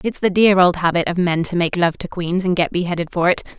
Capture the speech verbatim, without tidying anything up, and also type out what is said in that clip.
It's the dear old habit of men to make love to queens and get beheaded for it.